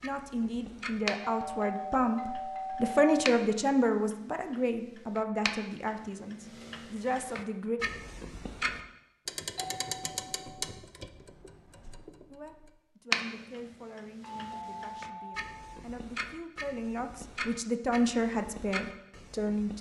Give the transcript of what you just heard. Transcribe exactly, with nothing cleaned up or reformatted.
not indeed in their outward pomp. The furniture of the chamber was but a grade above that of the artisans. The dress of the great... Well, it was in the careful arrangement of the vache beard, and of the few curling locks which the tonsure had spared, turning